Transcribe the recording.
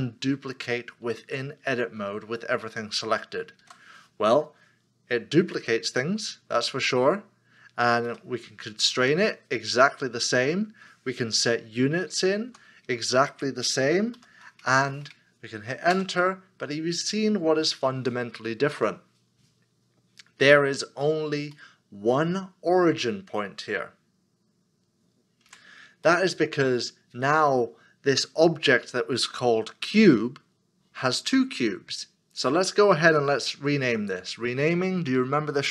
duplicate within edit mode with everything selected? Well, it duplicates things, that's for sure, and we can constrain it exactly the same. We can set units in exactly the same, and we can hit enter, but have you seen what is fundamentally different? There is only one origin point here. That is because now this object that was called cube has 2 cubes. So let's go ahead and let's rename this. Renaming, do you remember the